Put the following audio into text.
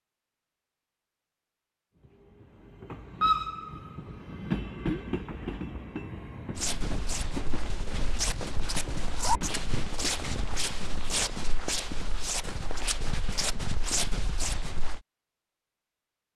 (no speech)